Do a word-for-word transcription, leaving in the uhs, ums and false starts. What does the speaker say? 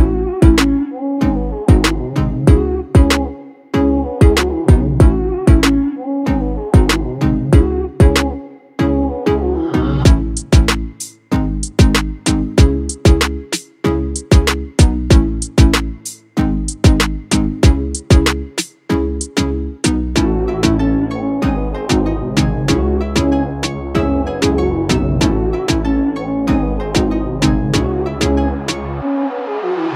(no speech)